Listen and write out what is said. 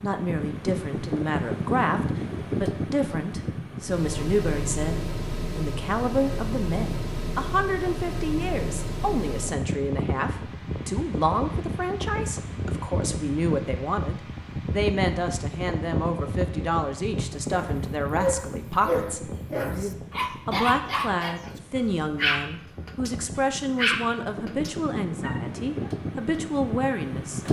Not merely different in the matter of graft, but different, so Mr. Newberry said, in the caliber of the men. 150 years, only a century and a half. Too long for the franchise? Of course we knew what they wanted. They meant us to hand them over $50 each to stuff into their rascally pockets. A black-clad, thin young man, whose expression was one of habitual anxiety, habitual wariness,